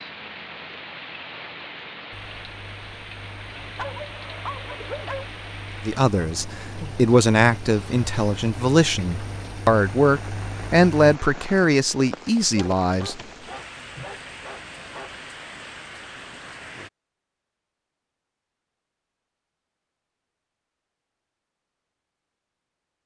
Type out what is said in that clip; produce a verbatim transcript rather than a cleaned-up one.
The others, it was an act of intelligent volition, hard work, and led precariously easy lives.